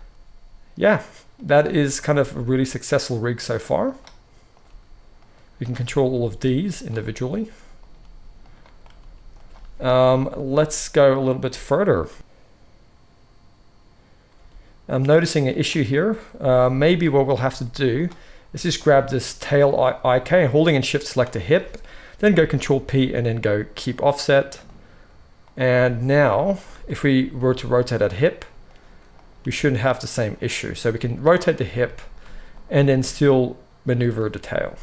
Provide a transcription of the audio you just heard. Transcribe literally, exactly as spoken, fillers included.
yeah, that is kind of a really successful rig so far. We can control all of these individually. Um, let's go a little bit further. I'm noticing an issue here. Uh, maybe what we'll have to do is just grab this tail I K, holding and shift select the hip, then go control P and then go keep offset. And now if we were to rotate that hip, we shouldn't have the same issue. So we can rotate the hip and then still maneuver the tail.